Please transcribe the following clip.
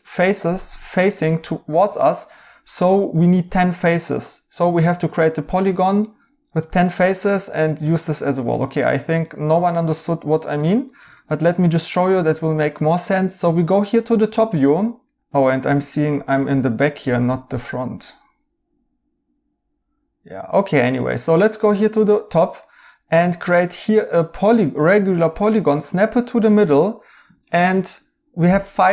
faces facing towards us. So we need 10 faces. So we have to create a polygon with 10 faces and use this as a wall. Okay, I think no one understood what I mean, but let me just show you, that will make more sense. So we go here to the top view. Oh, and I'm seeing I'm in the back here, not the front. Yeah, okay, anyway, so let's go here to the top and create here a regular polygon, snap it to the middle, and we have 5